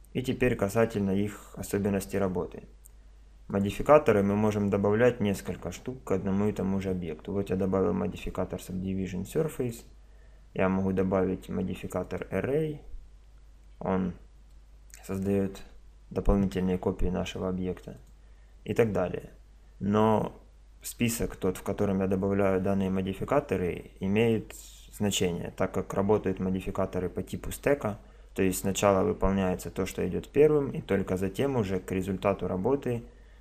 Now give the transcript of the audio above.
И теперь касательно их особенностей работы. Модификаторы мы можем добавлять несколько штук к одному и тому же объекту. Вот я добавил модификатор Subdivision Surface. Я могу добавить модификатор Array. Он создает дополнительные копии нашего объекта и так далее. Но список тот, в котором я добавляю данные модификаторы, имеет значение, так как работают модификаторы по типу стека. То есть сначала выполняется то, что идет первым, и только затем уже к результату работы